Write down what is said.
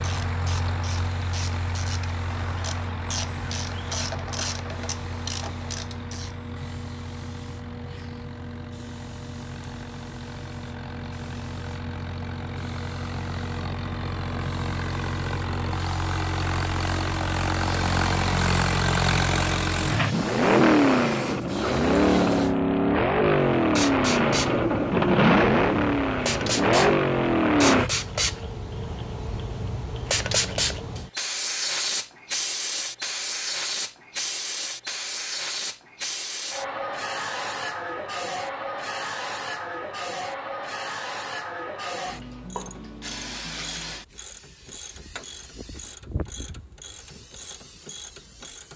(no speech)